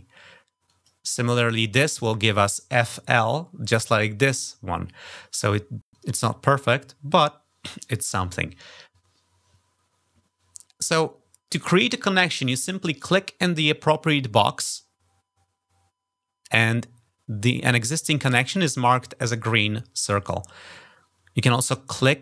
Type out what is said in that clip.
Similarly, this will give us FL, just like this one. So it's not perfect, but it's something. So to create a connection, you simply click in the appropriate box, and an existing connection is marked as a green circle. You can also click